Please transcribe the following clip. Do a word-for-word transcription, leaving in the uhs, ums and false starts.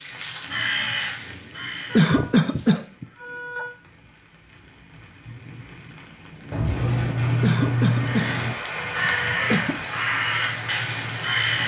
(no speech)